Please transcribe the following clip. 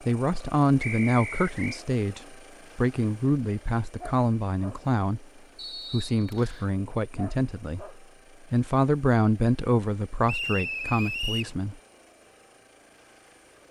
They rushed on to the now curtained stage, breaking rudely past the Columbine and Clown, who seemed whispering quite contentedly, and Father Brown bent over the prostrate comic policeman.